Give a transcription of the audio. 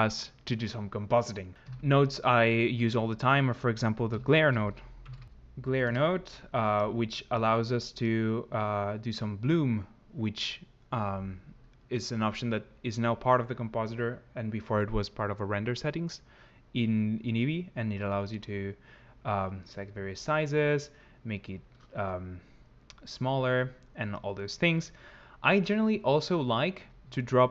us to do some compositing. Nodes I use all the time are, for example, the glare node. Glare node, which allows us to do some bloom, which is an option that is now part of the compositor, and before it was part of a render settings in Eevee, and it allows you to select various sizes, make it smaller, and all those things. I generally also like to drop